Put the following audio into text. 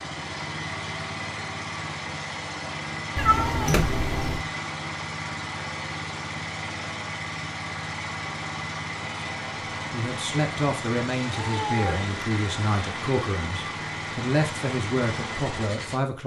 He had slept off the remains of his beer on the previous night at Corcoran's, had left for his work at Poplar at 5 o'clock